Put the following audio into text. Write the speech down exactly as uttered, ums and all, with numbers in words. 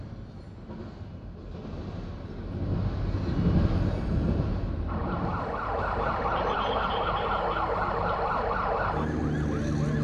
(no speech)